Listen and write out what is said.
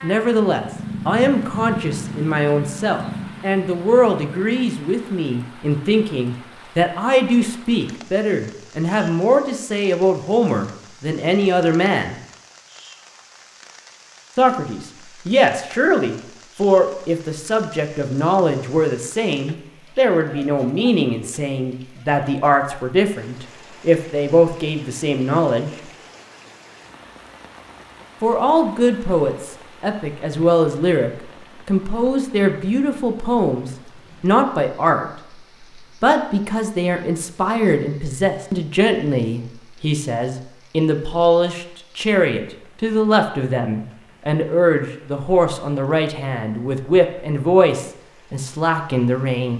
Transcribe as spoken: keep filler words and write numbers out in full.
Nevertheless, I am conscious in my own self, and the world agrees with me in thinking that I do speak better and have more to say about Homer than any other man. Socrates: Yes, surely, for if the subject of knowledge were the same, there would be no meaning in saying that the arts were different, if they both gave the same knowledge. For all good poets, epic as well as lyric, compose their beautiful poems not by art, but because they are inspired and possessed. Gently, he says, in the polished chariot to the left of them, and urge the horse on the right hand with whip and voice, and slacken the rein.